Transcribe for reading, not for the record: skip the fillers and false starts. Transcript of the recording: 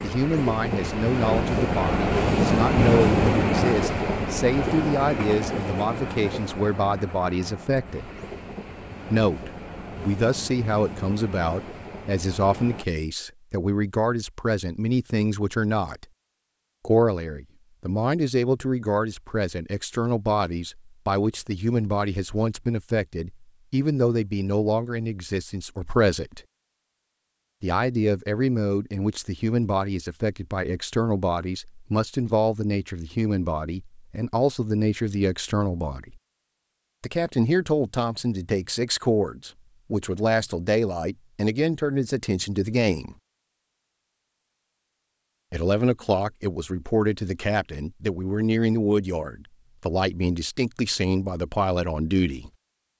The human mind has no knowledge of the body, and does not know that it exists, save through the ideas of the modifications whereby the body is affected. Note: we thus see how it comes about, as is often the case, that we regard as present many things which are not. Corollary: the mind is able to regard as present external bodies by which the human body has once been affected, even though they be no longer in existence or present. The idea of every mode in which the human body is affected by external bodies must involve the nature of the human body, and also the nature of the external body. The captain here told Thompson to take 6 cords, which would last till daylight, and again turned his attention to the game. At 11 o'clock it was reported to the captain that we were nearing the wood yard, the light being distinctly seen by the pilot on duty.